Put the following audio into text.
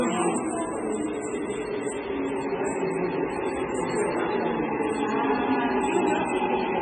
(no speech)